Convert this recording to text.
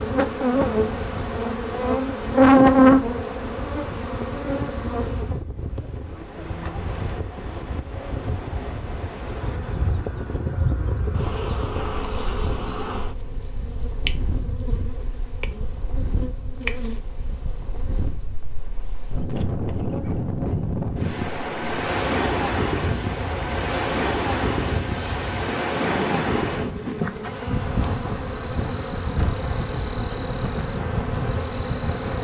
(no speech)